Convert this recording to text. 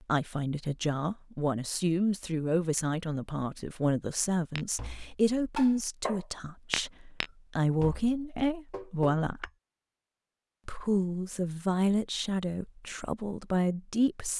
I find it ajar. One assumes, through oversight on the part of one of the servants, it opens to a touch. I walk in, voila. Pools of violet shadow, troubled by a deep